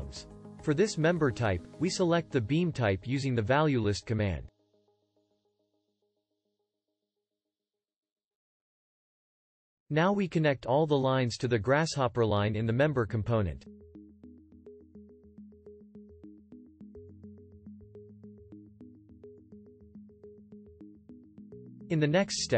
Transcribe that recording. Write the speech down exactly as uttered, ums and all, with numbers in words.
columns. For this member type, we select the beam type using the valueList command. Now we connect all the lines to the Grasshopper line in the member component. In the next step,